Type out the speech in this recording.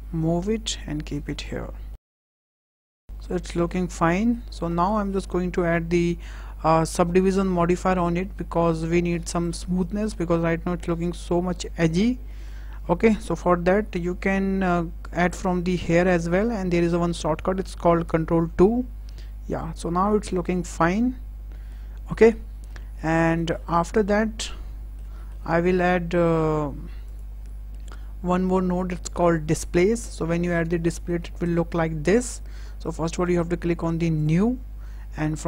move it and keep it here. So it's looking fine. So now I'm just going to add the subdivision modifier on it, because we need some smoothness, because right now it's looking so much edgy. Okay, so for that you can add from the here as well, and there is one shortcut, it's called Ctrl+2. Yeah, so now it's looking fine. Okay, and after that I will add one more node, it's called displays. So when you add the display, it will look like this. So first of all you have to click on the new, and from